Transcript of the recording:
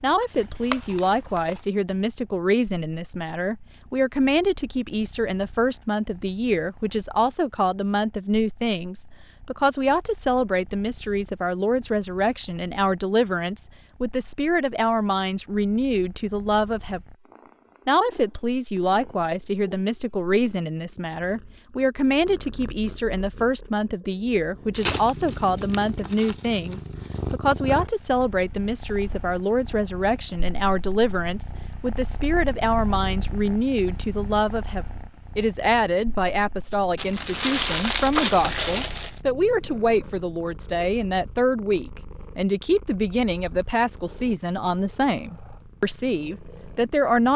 Now if it please you likewise to hear the mystical reason in this matter, we are commanded to keep Easter in the first month of the year, which is also called the month of new things, because we ought to celebrate the mysteries of our Lord's resurrection and our deliverance, with the spirit of our minds renewed to the love of heaven. Now if it please you likewise to hear the mystical reason in this matter, we are commanded to keep Easter in the first month of the year, which is also called the month of new things, because we ought to celebrate the mysteries of our Lord's resurrection and our deliverance, with the spirit of our minds renewed to the love of heaven. It is added by apostolic institution from the gospel that we are to wait for the Lord's Day in that third week, and to keep the beginning of the Paschal season on the same. Perceive that there are not